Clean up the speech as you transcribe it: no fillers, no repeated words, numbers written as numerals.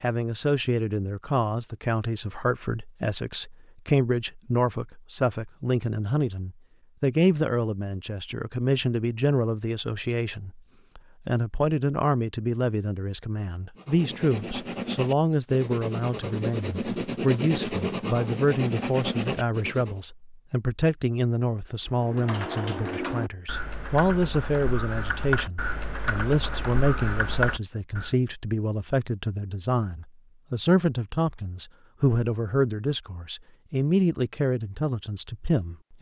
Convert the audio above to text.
having associated in their cause the counties of Hertford, Essex, Cambridge, Norfolk, Suffolk, Lincoln, and Huntingdon, they gave the Earl of Manchester a commission to be general of the association, and appointed an army to be levied under his command. These troops, so long as they were allowed to remain, were useful by diverting the force of the Irish rebels, and protecting in the north the small remnants of the British planters. While this affair was in agitation, and lists were making of such as they conceived to be well affected to their design, a servant of Tomkins, who had overheard their discourse, immediately carried intelligence to Pym,